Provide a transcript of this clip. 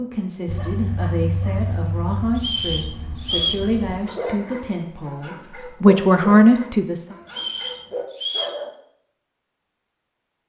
consisted of a set of rawhide strips securely lashed to the tent poles, which were harnessed to the side.